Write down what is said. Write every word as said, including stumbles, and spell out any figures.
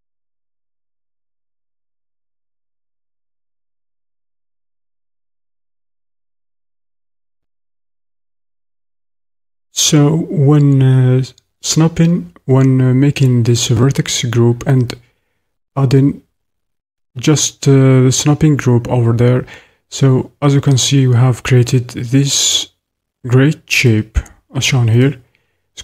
So when uh, snapping, when uh, making this vertex group and adding just uh, the snapping group over there, so as you can see, we have created this great shape as shown here.